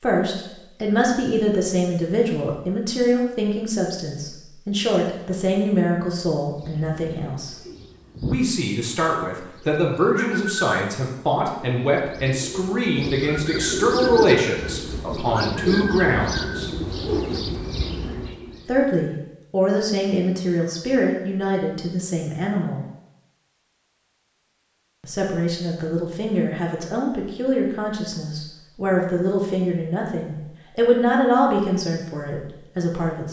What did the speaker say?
First, it must be either the same individual, immaterial, thinking substance; in short, the same numerical soul, and nothing else. We see, to start with, that the virgins of science have fought and wept and screamed against external relations upon two grounds. Thirdly, or the same immaterial spirit united to the same animal. The separation of the little finger have its own peculiar consciousness, where if the little finger knew nothing, it would not at all be concerned for it, as a part of itself.